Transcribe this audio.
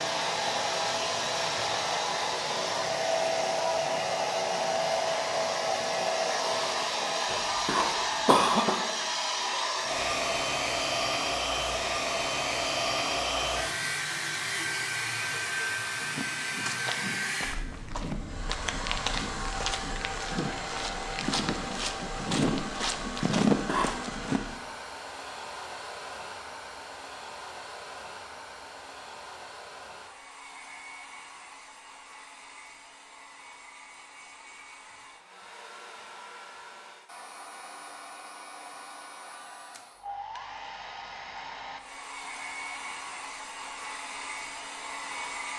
(no speech)